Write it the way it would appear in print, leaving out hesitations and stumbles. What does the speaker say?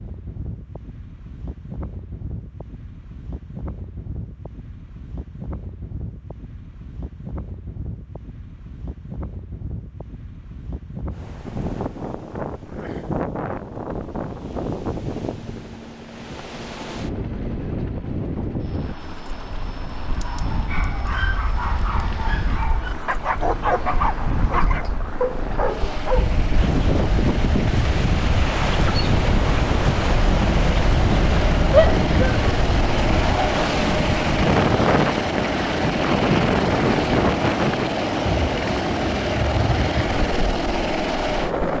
(no speech)